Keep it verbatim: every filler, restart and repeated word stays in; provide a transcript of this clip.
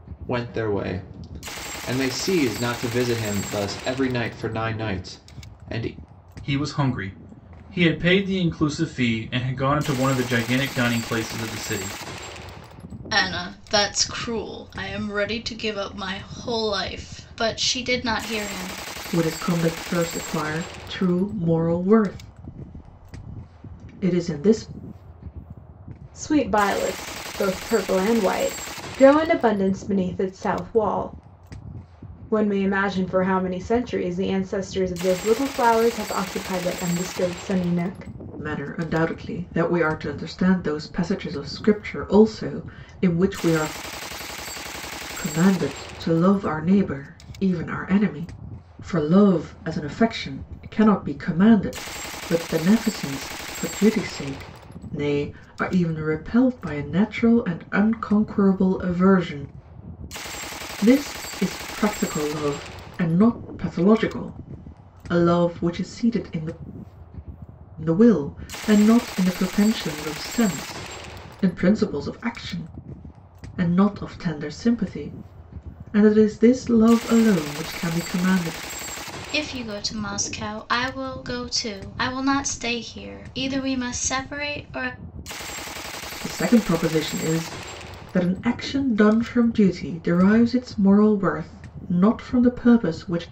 went their way, and they ceased not to visit him thus every night for nine nights. And he, he was hungry. He had paid the inclusive fee and had gone into one of the gigantic dining places of the city. Anna, that's cruel. I am ready to give up my whole life. But she did not hear him. What has conduct first acquire true moral worth? It is in this. Sweet violets, both purple and white, grow in abundance beneath its south wall. One may imagine for how many centuries the ancestors of those little flowers have occupied that undisturbed sunny nook. Manner, undoubtedly, that we are to understand those passages of Scripture also, in which we are commanded to love our neighbor, even our enemy. For love, as an affection, cannot be commanded, but beneficence for duty's sake, nay, are even repelled by a natural and unconquerable aversion. This is practical love, and not pathological, a love which is seated in the, in the will, and not in the propensions of sense, in principles of action, and not of tender sympathy, and it is this love alone which can be commanded. If you go to Moscow, I will go too. I will not stay here. Either we must separate or... The second proposition is that an action done from duty derives its moral worth not from the purpose which